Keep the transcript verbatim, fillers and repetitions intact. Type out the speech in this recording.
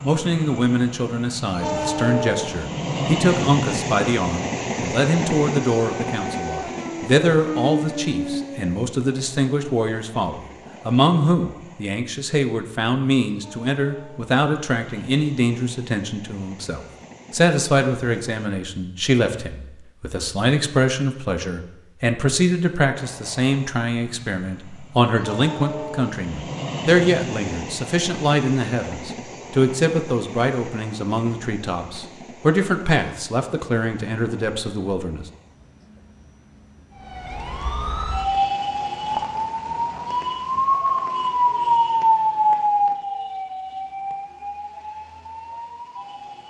Motioning the women and children aside with a stern gesture, he took Uncas by the arm and led him toward the door of the council lodge. Thither all the chiefs and most of the distinguished warriors followed, among whom the anxious Heyward found means to enter without attracting any dangerous attention to himself. Satisfied with her examination, she left him, with a slight expression of pleasure, and proceeded to practice the same trying experiment on her delinquent countrymen. There yet lingered sufficient light in the heavens to exhibit those bright openings among the treetops, where different paths left the clearing to enter the depths of the wilderness.